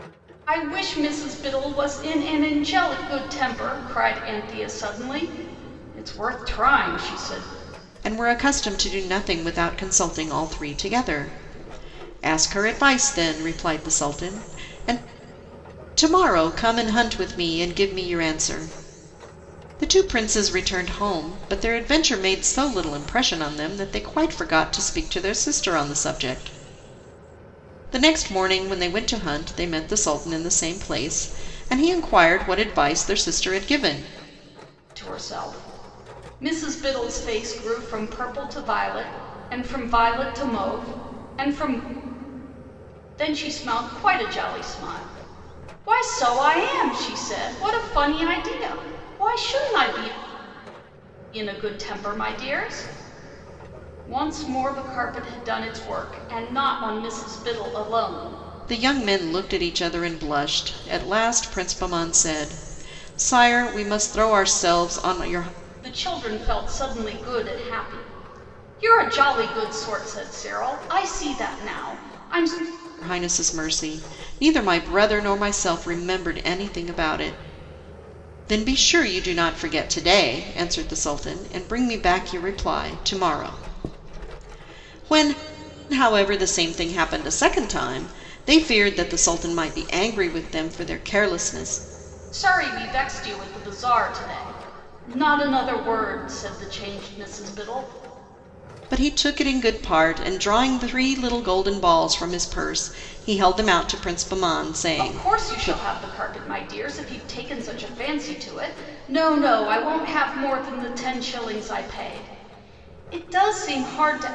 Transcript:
I wish Mrs. Biddle was in an angelic good temper, cried Anthea suddenly. It's worth trying, she said, and were accustomed to do nothing without consulting all three together. Ask her advice, then, replied the Sultan, and tomorrow come and hunt with me and give me your answer. The two princes returned home, but their adventure made so little impression on them that they quite forgot to speak to their sister on the subject. The next morning, when they went to hunt, they met the Sultan in the same place, and he inquired what advice their sister had given. To herself. Mrs. Biddle's face grew from purple to violet, and from violet to mauve, and Then she smiled quite a jolly smile. Why, so I am, she said. What a funny idea. Why shouldn't I be in a good temper, my dears? Once more the carpet had done its work, and not on Mrs. Biddle alone. The young men looked at each other and blushed. At last Prince Bahman said, Sire, we must throw ourselves on your... The children felt suddenly good and happy. You're a jolly good sort, said Cyril. I see that now. Your Highness's mercy. Neither my brother nor myself remembered anything about it. Then be sure you do not forget today, answered the Sultan, and bring me back your reply tomorrow. When, however, the same thing happened a second time, they feared that the Sultan might be angry with them for their carelessness. Sorry we vexed you at the bazaar today. Not another word, said the changed Mrs. Biddle. But he took it in good part, and drawing the 3 little golden balls from his purse, he held them out to Prince Bahman, saying, Of course you shall have the carpet, my dears, if you've taken such a fancy to it. No, I won't have more than the 10 shillings I paid. It does seem hard to